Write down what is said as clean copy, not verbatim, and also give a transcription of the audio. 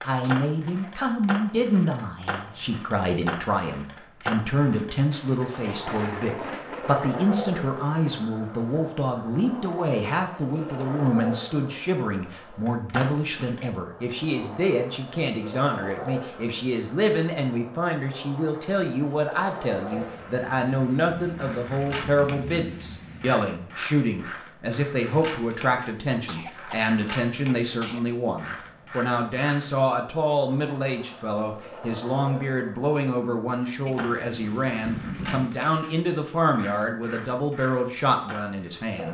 I made him come, didn't I? She cried in triumph and turned a tense little face toward Vic. But the instant her eyes moved, the wolf dog leaped away half the width of the room and stood shivering, more devilish than ever. If she is dead, she can't exonerate me. If she is living and we find her, she will tell you what I tell you, that I know nothing of the whole terrible business. Yelling, shooting, as if they hoped to attract attention, and attention they certainly won. For now Dan saw a tall, middle-aged fellow, his long beard blowing over one shoulder as he ran, come down into the farmyard with a double-barreled shotgun in his hand.